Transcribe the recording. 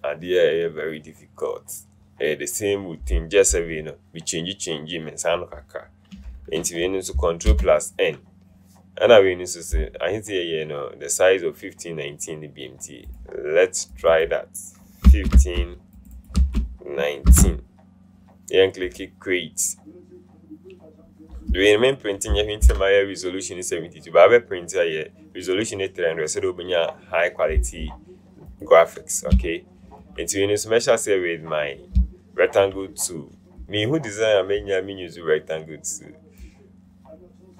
and they are very difficult. The same with thing just having we change me san kaka. Into we need to control plus n. And I need to say I say the size of 1519 the BMT. Let's try that. 1519. Then click create. The remain printing my resolution is 72, but I printer here resolution is 300, so it'll be high quality graphics. Okay, and you need to measure say with my rectangle tool. Me who design I mean use rectangle tool.